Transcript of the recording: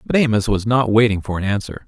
But Amos was not waiting for an answer.